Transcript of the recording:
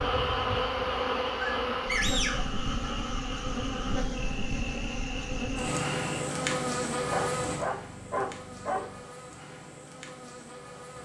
(no speech)